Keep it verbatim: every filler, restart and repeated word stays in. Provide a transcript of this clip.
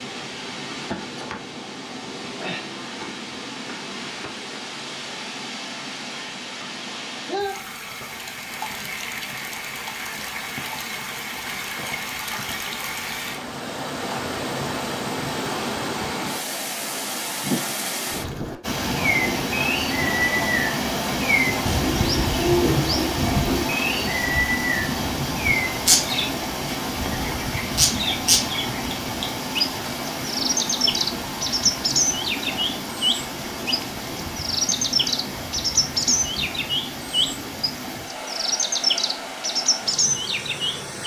(no speech)